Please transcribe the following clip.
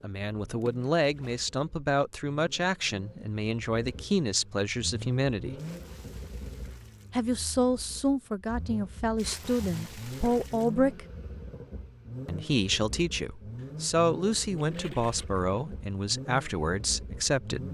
A man with a wooden leg may stump about through much action and may enjoy the keenest pleasures of humanity. Have you so soon forgotten your fellow student, Paul Olbrich? And he shall teach you. So Lucy went to Bobsborough and was afterwards accepted.